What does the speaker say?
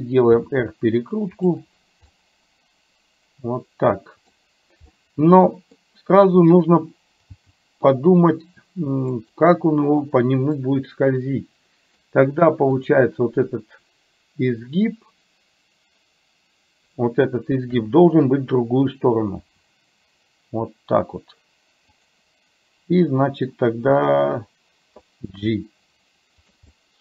Делаем R перекрутку. Вот так. Но сразу нужно подумать, как он его по нему будет скользить. Тогда получается вот этот изгиб должен быть в другую сторону. Вот так вот. И значит тогда G.